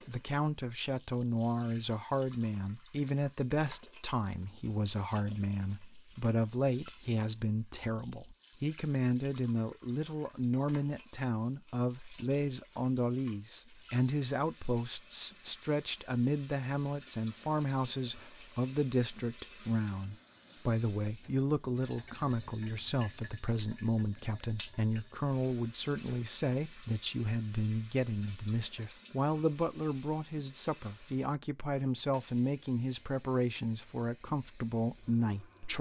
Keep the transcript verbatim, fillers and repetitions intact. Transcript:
The Count of Chateau Noir is a hard man. Even at the best time he was a hard man, but of late he has been terrible. He commanded in the little Norman town of Les Andelys, and his outposts stretched amid the hamlets and farmhouses of the district round. By the way, you look a little comical yourself at the present moment, Captain, and your colonel would certainly say that you had been getting into mischief. While the butler brought his supper, he occupied himself in making his preparations for a comfortable night.